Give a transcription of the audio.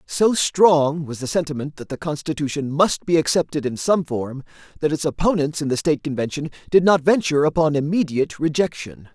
So strong was the sentiment that the Constitution must be accepted in some form that its opponents in the state convention did not venture upon immediate rejection.